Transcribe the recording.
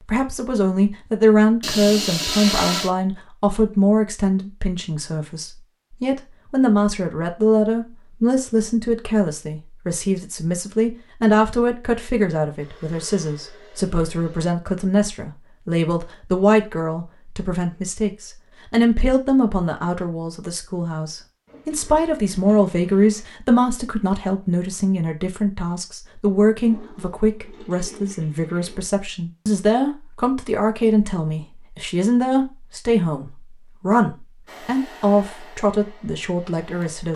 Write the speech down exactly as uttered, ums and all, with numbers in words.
Perhaps it was only that the round curves and plump outline offered more extended pinching surface. Yet, when the master had read the letter, Mliss listened to it carelessly, received it submissively, and afterward cut figures out of it with her scissors, supposed to represent Clytemnestra, labelled the White Girl to prevent mistakes, and impaled them upon the outer walls of the schoolhouse. In spite of these moral vagaries, the master could not help noticing in her different tasks the working of a quick, restless, and vigorous perception. If she is there, come to the arcade and tell me. If she isn't there, stay home. Run! And off trotted the short-legged Aristides.